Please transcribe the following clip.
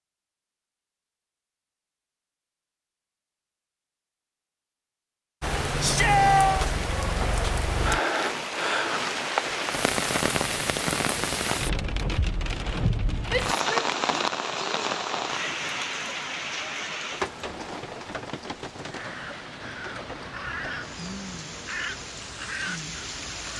(no speech)